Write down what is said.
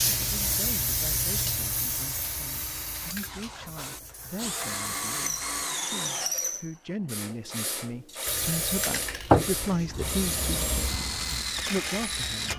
Very who genuinely listens to me, turns her back and replies that he's too looked after her.